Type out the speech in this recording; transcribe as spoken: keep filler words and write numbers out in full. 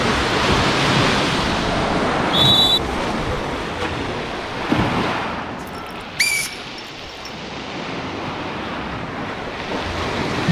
(no speech)